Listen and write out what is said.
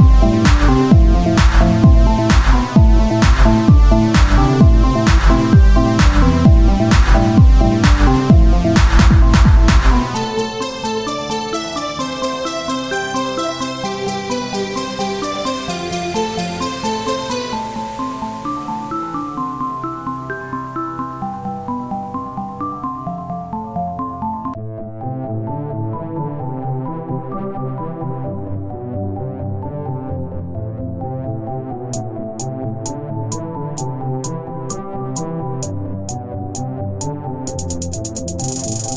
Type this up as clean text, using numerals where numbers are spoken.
(no speech)